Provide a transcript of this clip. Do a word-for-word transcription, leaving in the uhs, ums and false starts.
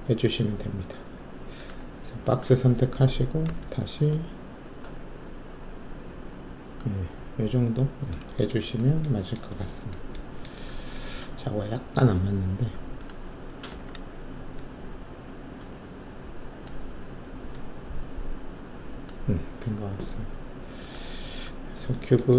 해주시면 됩니다. 박스 선택하시고 다시 네, 이 정도 네, 해주시면 맞을 것 같습니다. 자고가 약간 안 맞는데 음, 된 것 같습니다. 그래서 큐브